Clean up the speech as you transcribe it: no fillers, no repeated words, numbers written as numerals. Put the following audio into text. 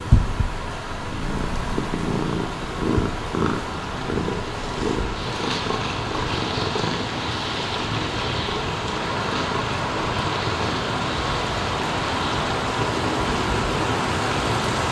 (no speech)